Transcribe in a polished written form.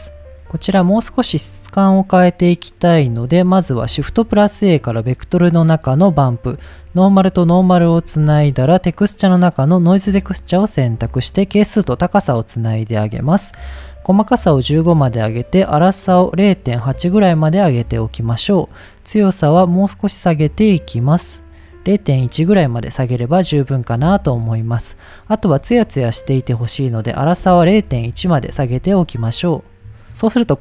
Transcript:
こちらもう少し質感を変えていきたいので、まずは Shift+A からベクトルの中のバンプ、ノーマルとノーマルをつないだらテクスチャの中のノイズテクスチャを選択して係数と高さをつないであげます。細かさを15まで上げて、粗さを 0.8 ぐらいまで上げておきましょう。強さはもう少し下げていきます。0.1 ぐらいまで下げれば十分かなと思います。あとはツヤツヤしていてほしいので、粗さは 0.1 まで下げておきましょう。そうすると